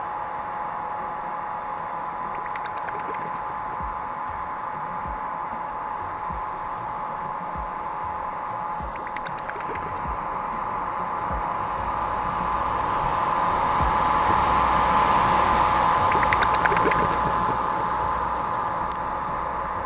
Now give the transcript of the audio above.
(no speech)